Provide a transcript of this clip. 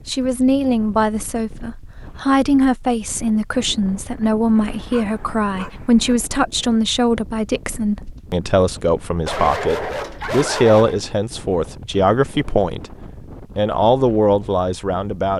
She was kneeling by the sofa, hiding her face in the cushions that no one might hear her cry, when she was touched on the shoulder by Dixon. A telescope from his pocket. This hill is henceforth Geography Point, and all the world lies round about it.